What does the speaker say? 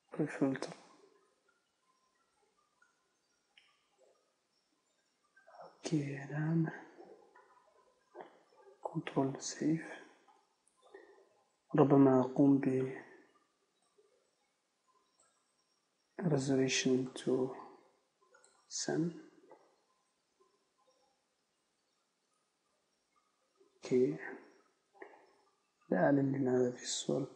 Risulta. الآن كنترول سيف. ربما أقوم ب resolution to sun. الآن اللي هذا في الصورة